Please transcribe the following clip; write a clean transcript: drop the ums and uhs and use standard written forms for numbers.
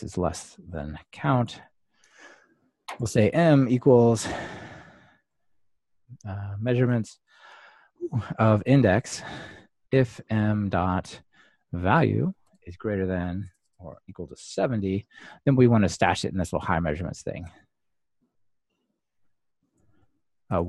is less than count. We'll say M equals measurements of index if M dot value is greater than or equal to 70, then we want to stash it in this little high measurements thing.